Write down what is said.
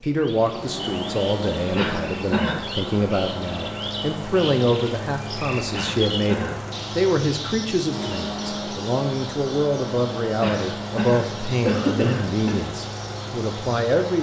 Peter walked the streets all day and part of the night, thinking about Nell and thrilling over the half-promises she had made him. They were his creatures of dreams, belonging to a world above reality, above pain and inconvenience. He would apply every